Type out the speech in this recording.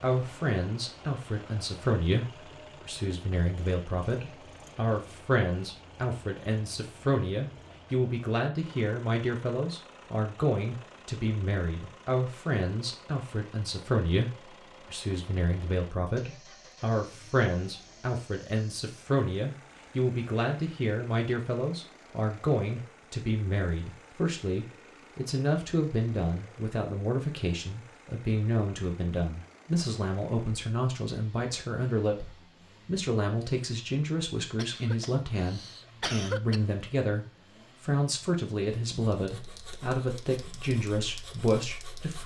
Our friends, Alfred and Sophronia, pursues Venerian the Veiled Prophet. Our friends, Alfred and Sophronia, you will be glad to hear, my dear fellows, are going to be married. Our friends, Alfred and Sophronia, pursues Venerian the Veiled Prophet. Our friends, Alfred and Sophronia, you will be glad to hear, my dear fellows, are going to be married. Firstly, it's enough to have been done without the mortification of being known to have been done. Mrs. Lamel opens her nostrils and bites her underlip. Mr. Lamel takes his gingerous whiskers in his left hand and, bringing them together, frowns furtively at his beloved. Out of a thick, gingerous bush,